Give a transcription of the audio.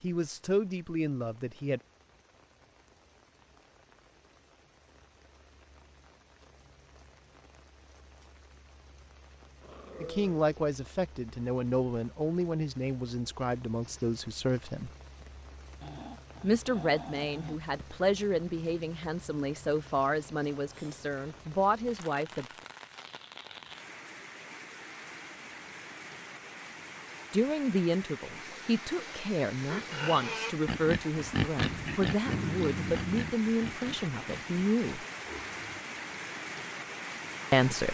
He was so deeply in love that he had the king likewise affected to know a nobleman only when his name was inscribed amongst those who served him. Mr. Redmain, who had pleasure in behaving handsomely so far as money was concerned, bought his wife the... During the interval, he took care not once to refer to his threat, for that would but weaken the impression of it, he knew. Answer.